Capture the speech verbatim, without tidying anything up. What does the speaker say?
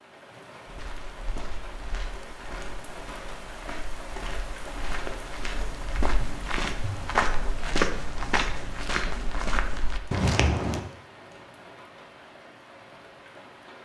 (no speech)